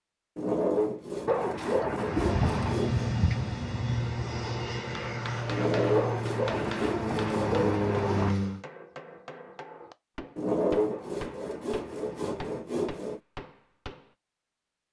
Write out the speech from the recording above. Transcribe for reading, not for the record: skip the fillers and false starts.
(no speech)